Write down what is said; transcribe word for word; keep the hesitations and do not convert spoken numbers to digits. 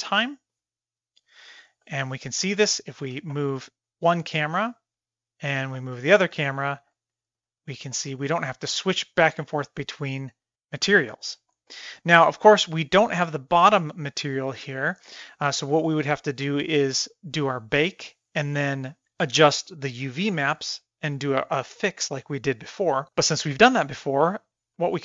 time. And we can see this if we move one camera and we move the other camera, we can see we don't have to switch back and forth between materials. Now, of course, we don't have the bottom material here. Uh, so what we would have to do is do our bake and then adjust the U V maps and do a, a fix like we did before. But since we've done that before, what we